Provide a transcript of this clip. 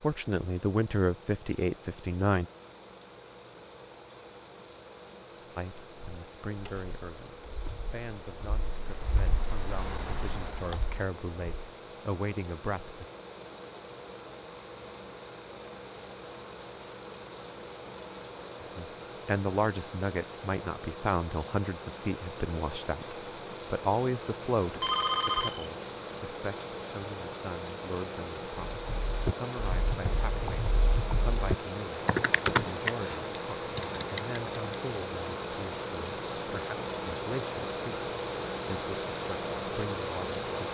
Fortunately, the winter of 58-59 light and the spring very early. Bands of nondescript men hung round the provision store of Caribou Lake, awaiting a breath to and the largest nuggets might not be found till hundreds of feet had been washed out. But always the float, the pebbles, the specks that shone in the sun lured them with promise. Some arrived by packways, some by canoe, but the majority afoot, and men found gold in this prehistoric, perhaps even glacial, creek beds, as would construct to bring the water into